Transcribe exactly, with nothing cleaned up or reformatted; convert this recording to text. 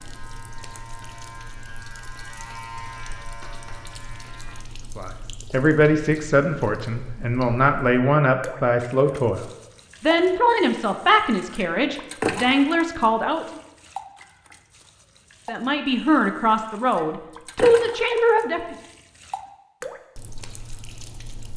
Everybody seeks sudden fortune, and will not lay one up by slow toil. Then, throwing himself back in his carriage, Danglars called out that might be heard across the road, "To the chamber of deputies!"